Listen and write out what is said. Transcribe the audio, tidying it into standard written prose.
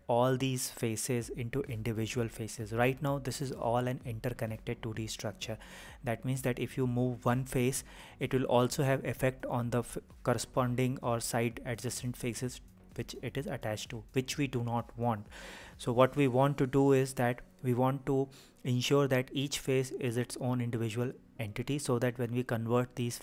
all these faces into individual faces. Right now this is all an interconnected 2D structure. That means that if you move one face, it will also have effect on the corresponding or side adjacent faces which it is attached to, which we do not want. So what we want to do is that we want to ensure that each face is its own individual entity, so that when we convert these